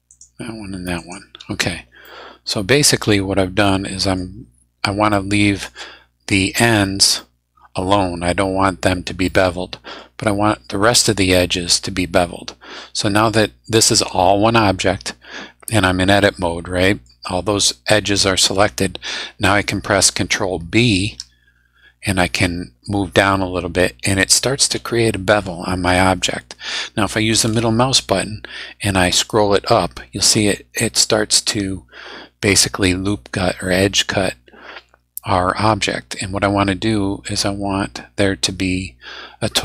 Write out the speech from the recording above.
That one and that one. Okay. So basically what I've done is I want to leave the ends alone. I don't want them to be beveled, but I want the rest of the edges to be beveled. So now that this is all one object and I'm in edit mode, right? All those edges are selected. Now I can press Control B and I can move down a little bit and it starts to create a bevel on my object. Now if I use the middle mouse button and I scroll it up, you'll see it starts to basically loop cut or edge cut our object. And what I want to do is I want there to be a